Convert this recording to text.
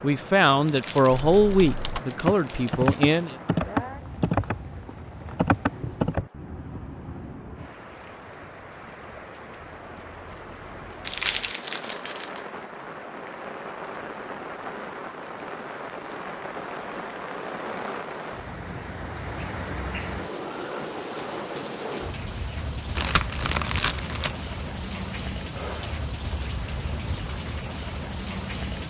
We found that for a whole week, the colored people in